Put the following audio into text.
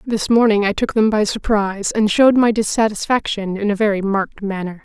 This morning I took them by surprise and showed my dissatisfaction in a very marked manner.